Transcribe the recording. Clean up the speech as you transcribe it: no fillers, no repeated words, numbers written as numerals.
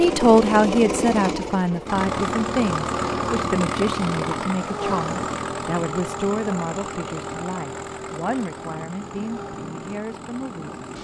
He told how he had set out to find the 5 different things which the magician needed to make a charm that would restore the marble figures to life, one requirement being 3 hairs from a roof.